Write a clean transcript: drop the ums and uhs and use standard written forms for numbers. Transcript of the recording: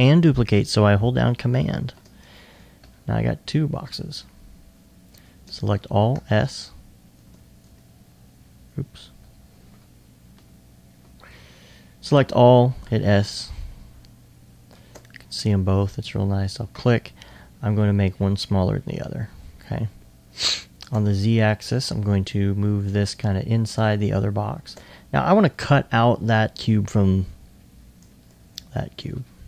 and duplicate, so I hold down Command. Now I got 2 boxes. Select all S. Oops. Select all, hit S. You can see them both, it's real nice. I'll click. I'm going to make one smaller than the other. Okay. On the Z-axis, I'm going to move this kind of inside the other box. Now I want to cut out that cube from that cube.